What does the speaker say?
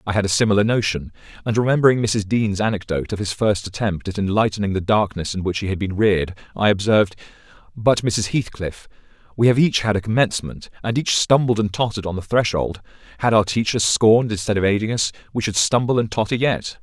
I had a similar notion, and remembering Mrs. Dean's anecdote of his first attempt at enlightening the darkness in which he had been reared, I observed, "But, Mrs. Heathcliff, we have each had a commencement, and each stumbled and tottered on the threshold. Had our teachers scorned instead of aiding us, we should stumble and totter yet."